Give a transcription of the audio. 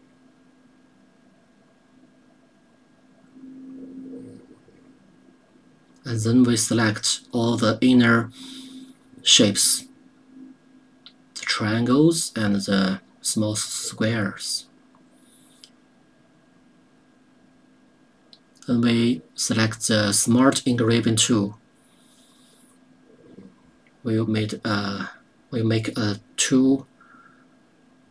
And then we select all the inner shapes, the triangles and the small squares. And we select the Smart Engraving tool. We make a 2